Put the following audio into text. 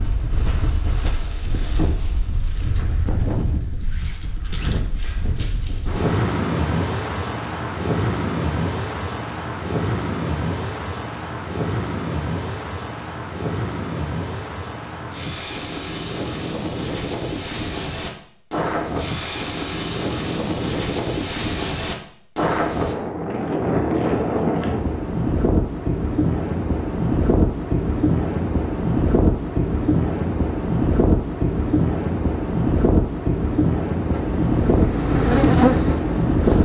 (no speech)